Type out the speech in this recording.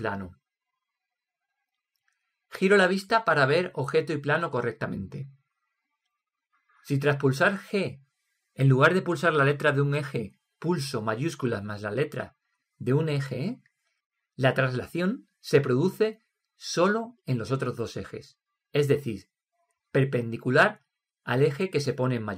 plano. Giro la vista para ver objeto y plano correctamente. Si tras pulsar G, en lugar de pulsar la letra de un eje, pulso mayúsculas más la letra de un eje, la traslación se produce solo en los otros dos ejes, es decir, perpendicular al eje que se pone en mayúsculas.